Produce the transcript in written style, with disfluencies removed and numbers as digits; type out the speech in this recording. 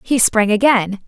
He sprang again,